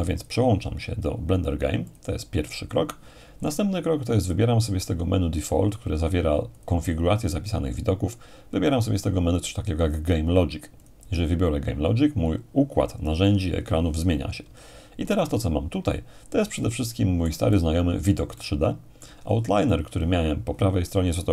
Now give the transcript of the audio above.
A więc przełączam się do Blender Game, to jest pierwszy krok. Następny krok to jest wybieram sobie z tego menu Default, które zawiera konfigurację zapisanych widoków. Wybieram sobie z tego menu coś takiego jak Game Logic. Jeżeli wybiorę Game Logic, mój układ narzędzi ekranów zmienia się. I teraz to, co mam tutaj, to jest przede wszystkim mój stary znajomy widok 3D. Outliner, który miałem po prawej stronie,